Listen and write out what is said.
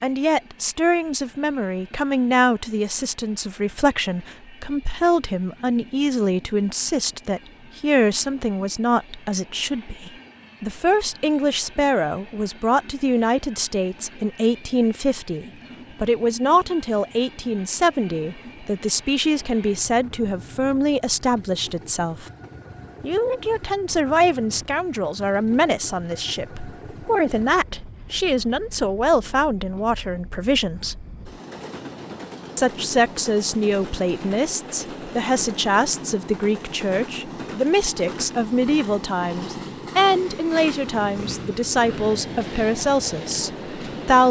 And yet stirrings of memory, coming now to the assistance of reflection, compelled him uneasily to insist that here something was not as it should be. The first English sparrow was brought to the United States in 1850, but it was not until 1870 that the species can be said to have firmly established itself. "You and your 10 surviving scoundrels are a menace on this ship. More than that, she is none so well found in water and provisions." Such sects as Neoplatonists, the Hesychasts of the Greek Church, the mystics of medieval times, and in later times the disciples of Paracelsus,